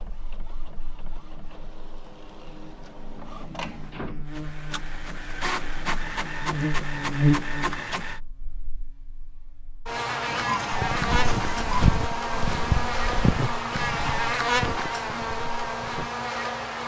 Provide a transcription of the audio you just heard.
(no speech)